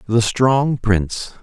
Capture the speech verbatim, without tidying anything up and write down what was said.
The Strong Prince.